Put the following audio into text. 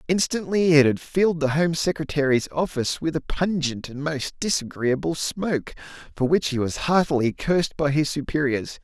Instantly it had filled the Home Secretary's office with a pungent and most disagreeable smoke, for which he was heartily cursed by his superiors.